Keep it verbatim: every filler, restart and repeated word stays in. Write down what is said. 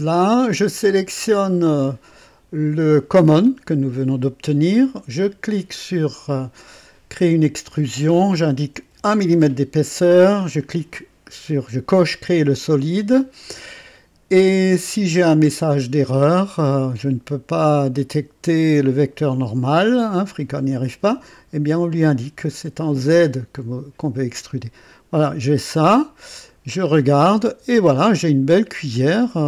Là, je sélectionne le Common que nous venons d'obtenir. Je clique sur euh, Créer une extrusion. J'indique un millimètre d'épaisseur. Je clique sur, je coche Créer le solide. Et si j'ai un message d'erreur, euh, je ne peux pas détecter le vecteur normal, hein, Freecon n'y arrive pas, eh bien on lui indique que c'est en Z qu'on veut extruder. Voilà, j'ai ça, je regarde, et voilà, j'ai une belle cuillère.